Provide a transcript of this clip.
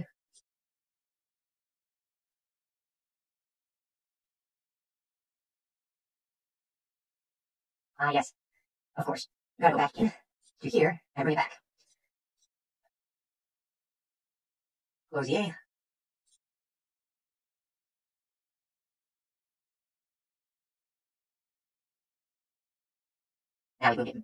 Yes, of course. You gotta go back in to here and bring it back. Closier. Now we go get